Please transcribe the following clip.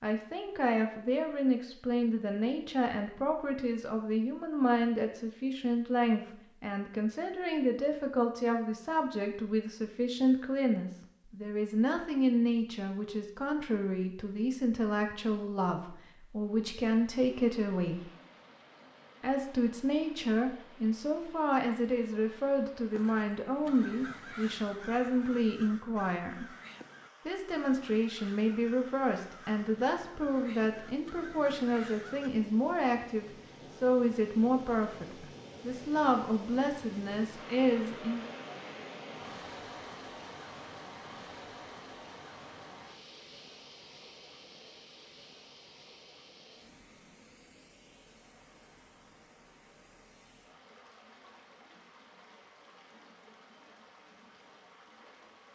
I think I have therein explained the nature and properties of the human mind at sufficient length, and, considering the difficulty of the subject, with sufficient clearness. There is nothing in nature which is contrary to this intellectual love, or which can take it away. As to its nature, in so far as it is referred to the mind only, we shall presently inquire. This demonstration may be reversed, and thus prove that, in proportion as a thing is more active, so is it more perfect. This love or blessedness is,